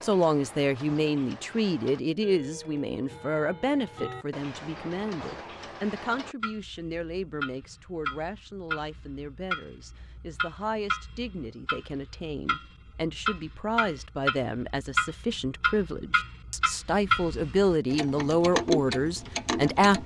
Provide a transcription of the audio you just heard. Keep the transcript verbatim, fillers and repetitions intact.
So long as they are humanely treated, it is, we may infer, a benefit for them to be commanded. And the contribution their labor makes toward rational life and their betters is the highest dignity they can attain, and should be prized by them as a sufficient privilege. Stifled ability in the lower orders and